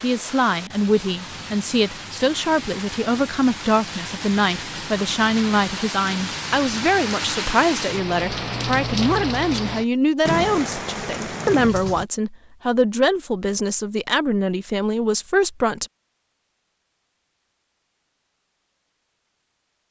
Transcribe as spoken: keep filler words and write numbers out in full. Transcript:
He is sly and witty, and seeth so sharply that he overcometh darkness of the night by the shining light of his eyne. I was very much surprised at your letter, for I could not imagine how you knew that I owned such a thing. Remember, Watson, how the dreadful business of the Abernethy family was first brought to